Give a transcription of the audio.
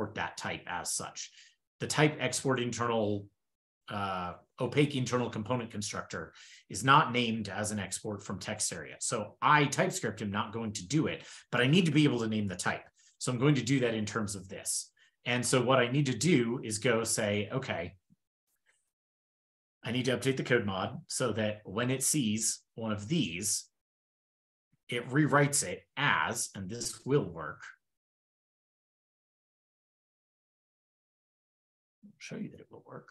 that type as such. The type export internal opaque internal component constructor is not named as an export from text area. So I, TypeScript, am not going to do it, but I need to be able to name the type. So I'm going to do that in terms of this. And so what I need to do is go say, okay, I need to update the code mod so that when it sees one of these, it rewrites it as, and this will work. I'll show you that it will work.